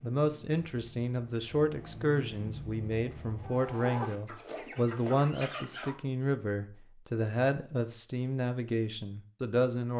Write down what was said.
The most interesting of the short excursions we made from Fort Wrangell was the one up the Stickeen River to the head of steam navigation. A dozen